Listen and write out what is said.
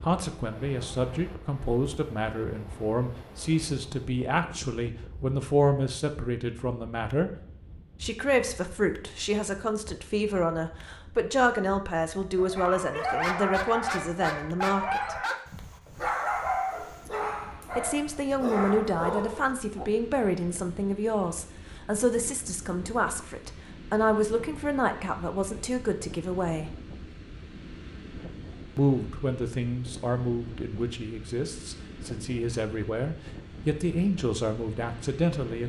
Consequently, a subject composed of matter and form ceases to be actually when the form is separated from the matter. She craves for fruit. She has a constant fever on her. But jargonelle pears will do as well as anything, and there are quantities of them in the market. It seems the young woman who died had a fancy for being buried in something of yours, and so the sisters come to ask for it, and I was looking for a nightcap that wasn't too good to give away. Moved when the things are moved in which he exists, since he is everywhere, yet the angels are moved accidentally